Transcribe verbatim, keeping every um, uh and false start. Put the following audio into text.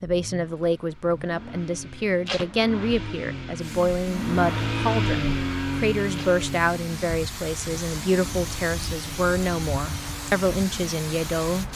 The basin of the lake was broken up and disappeared, but again reappeared as a boiling mud cauldron. Craters burst out in various places, and the beautiful terraces were no more. Several inches in Yedo,